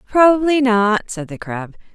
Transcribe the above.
"Probably not," said the crab.